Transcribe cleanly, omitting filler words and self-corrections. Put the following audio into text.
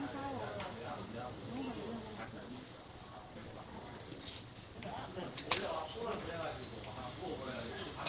(no speech)